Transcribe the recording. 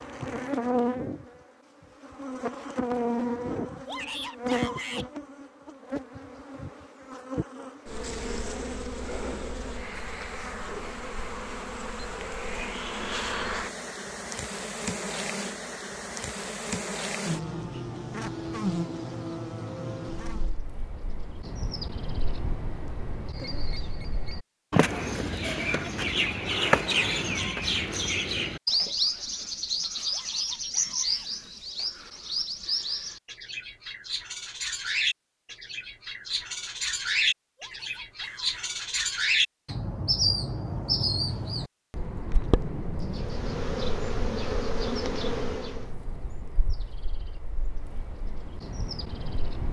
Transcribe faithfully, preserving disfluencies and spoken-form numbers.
(no speech)